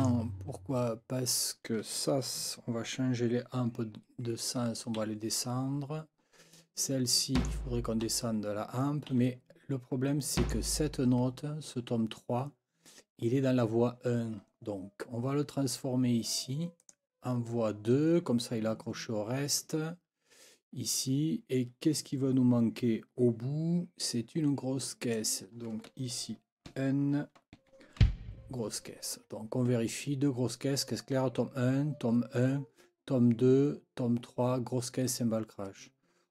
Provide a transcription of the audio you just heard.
Pourquoi? Parce que ça, on va changer les 1 peu de sens, on va les descendre. Celle-ci, il faudrait qu'on descende la amp, mais le problème c'est que cette note, ce tome 3, il est dans la voix 1. Donc on va le transformer ici en voix 2, comme ça il est accroché au reste. Ici, et qu'est-ce qui va nous manquer au bout? C'est une grosse caisse. Donc ici, N, grosse caisse. Donc on vérifie, 2 grosses caisses, caisse claire, tome 1, tome 1, tome 2, tome 3, grosse caisse, cymbale crash.